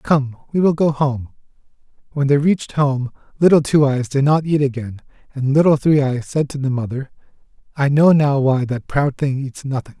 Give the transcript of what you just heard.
Come, we will go home." When they reached home, Little Two-Eyes did not eat again, and Little Three-Eyes said to the mother, "I know now why that proud thing eats nothing.